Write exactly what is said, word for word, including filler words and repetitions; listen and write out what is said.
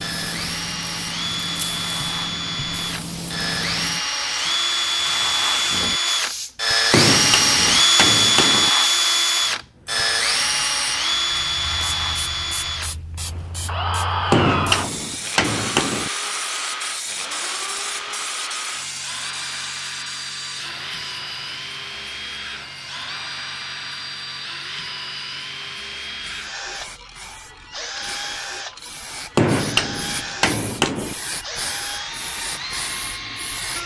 (no speech)